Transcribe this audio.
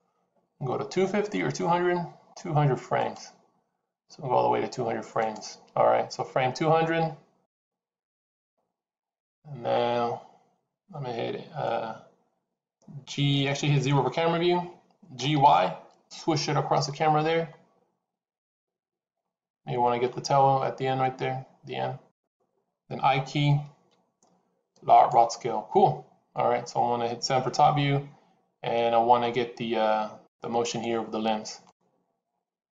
Go to 250 or 200? 200 frames. So we'll go all the way to 200 frames. All right, so frame 200. And now I'm gonna hit G, actually hit 0 for camera view, GY, swoosh it across the camera there. You want to get the tail at the end right there, the end. Then I key, rod scale, cool. All right, so I want to hit 7 for top view, and I want to get the motion here of the lens.